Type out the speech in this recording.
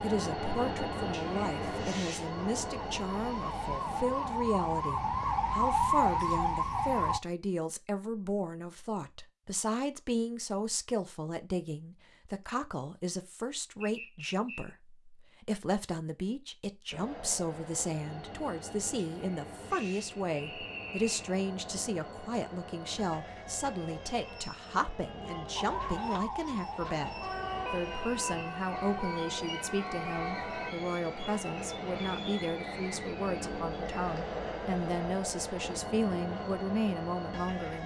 It is a portrait from a life that has the mystic charm of fulfilled reality. How far beyond the fairest ideals ever born of thought. Besides being so skillful at digging, the cockle is a first-rate jumper. If left on the beach, it jumps over the sand towards the sea in the funniest way. It is strange to see a quiet-looking shell suddenly take to hopping and jumping like an acrobat. Third person, how openly she would speak to him. The royal presence would not be there to freeze her words upon her tongue, and then no suspicious feeling would remain a moment longer in